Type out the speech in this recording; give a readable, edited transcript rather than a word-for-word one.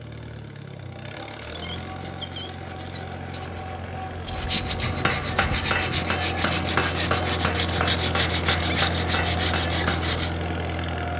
(no speech)